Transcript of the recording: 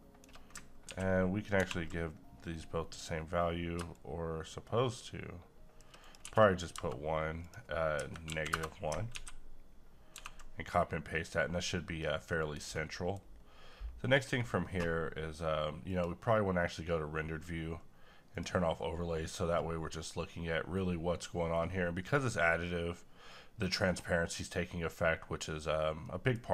And we can actually give these both the same value, or supposed to. Probably just put 1, -1, and copy and paste that, and that should be fairly central. The next thing from here is, you know, we probably want to actually go to rendered view and turn off overlays, so that way we're just looking at really what's going on here. And because it's additive, the transparency is taking effect, which is a big part